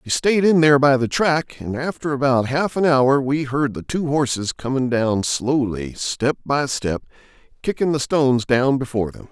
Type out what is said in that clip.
He stayed in there by the track, and after about half an hour we heard the 2 horses coming down slowly, step by step, kicking the stones down before them.